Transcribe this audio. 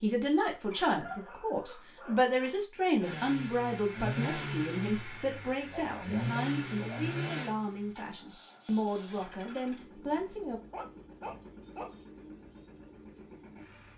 He's a delightful child, of course, but there is a strain of unbridled pugnacity in him that breaks out at times in a really alarming fashion. Maud's rocker, then glancing up...